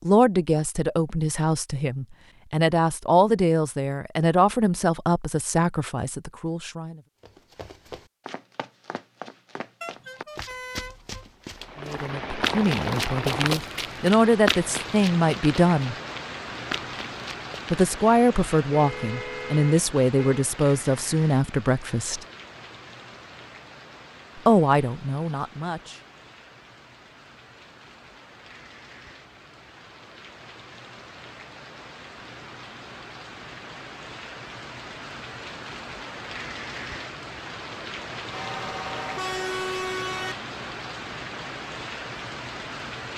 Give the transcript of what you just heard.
Lord de Guest had opened his house to him, and had asked all the Dales there, and had offered himself up as a sacrifice at the cruel shrine of made in a pecuniary point of view, in order that this thing might be done. But the squire preferred walking, and in this way they were disposed of soon after breakfast. "Oh, I don't know, not much."